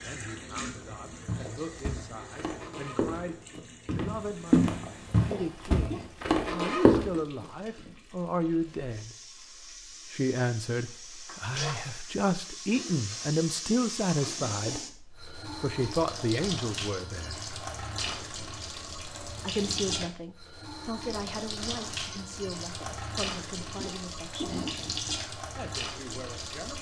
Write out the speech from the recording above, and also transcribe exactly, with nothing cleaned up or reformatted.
Then he found the dog and looked inside and cried, "Beloved mother, pity, please, are you still alive or are you dead?" She answered, "I have just eaten and am still satisfied," for she thought the angels were there. I concealed nothing, felt that I had a right to conceal nothing from her confiding affection. As if you were a gentleman.